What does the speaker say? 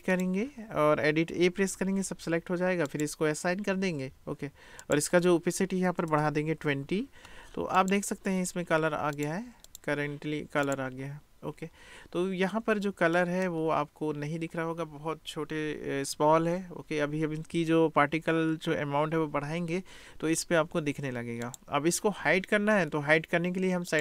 करेंगे और एडिट ए प्रेस करेंगे, सब सेलेक्ट हो जाएगा। फिर इसको असाइन कर देंगे, ओके। और इसका जो ओपेसिटी यहाँ पर बढ़ा देंगे 20। तो आप देख सकते हैं इसमें कलर आ गया है, करेंटली कलर आ गया है, ओके। तो यहाँ पर जो कलर है वो आपको नहीं दिख रहा होगा, बहुत छोटे स्मॉल है, ओके। अभी अब इनकी जो पार्टिकल जो अमाउंट है वो बढ़ाएंगे तो इस पर आपको दिखने लगेगा। अब इसको हाइड करना है, तो हाइड करने के लिए हम